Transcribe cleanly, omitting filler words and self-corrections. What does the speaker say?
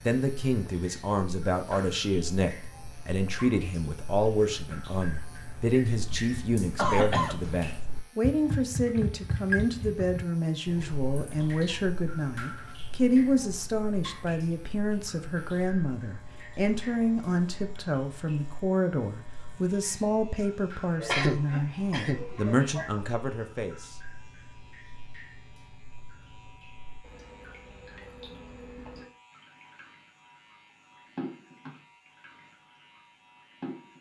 Then the king threw his arms about Ardashir's neck, and entreated him with all worship and honor, bidding his chief eunuchs bear him to the bath. Waiting for Sydney to come into the bedroom as usual and wish her good night, Kitty was astonished by the appearance of her grandmother, entering on tiptoe from the corridor with a small paper parcel in her hand. The merchant uncovered her face.